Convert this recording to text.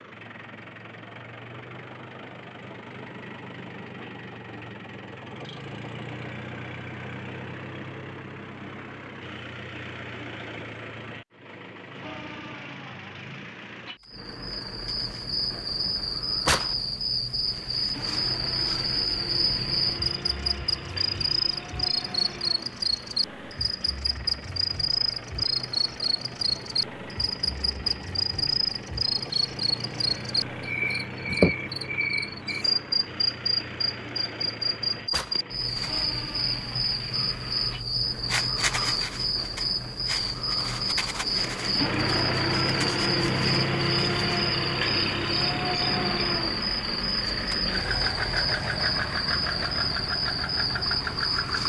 (no speech)